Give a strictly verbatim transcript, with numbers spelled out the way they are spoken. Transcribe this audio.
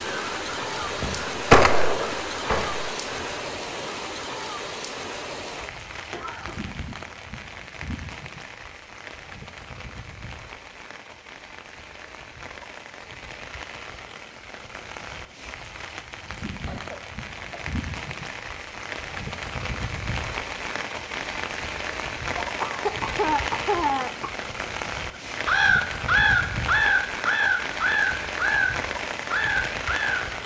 (no speech)